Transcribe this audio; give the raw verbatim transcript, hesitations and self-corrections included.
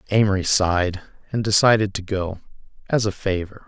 Amory sighed and decided to go, as a favor.